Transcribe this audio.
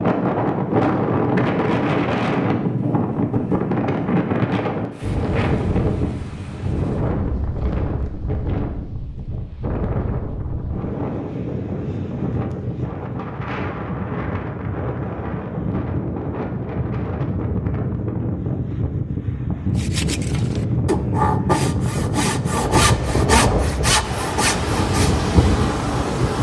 (no speech)